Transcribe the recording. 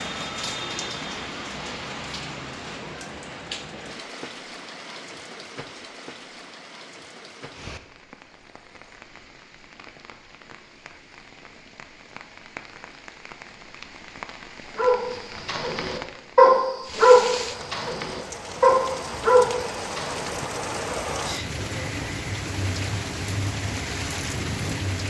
(no speech)